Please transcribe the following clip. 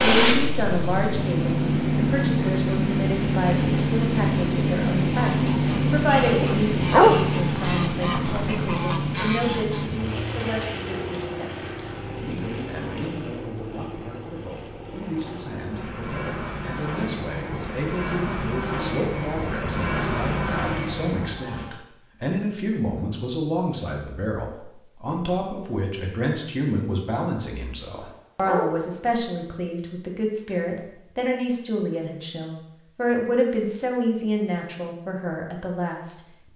They were heaped on a large table, and purchasers were permitted to buy each little package at their own price, provided at least it came to a sign placed above the table in no bid should be for less than 13 cents. Neatly and leaning on the front part of the boat, he used his hands to propel it, and in this way was able to improve the slow progress of the stout craft to some extent, and in a few moments was alongside the barrel, on top of which a drenched human was balancing himself. Barlow was especially pleased with the good spirit that her niece Julia had shown, for it would have been so easy and natural for her at the last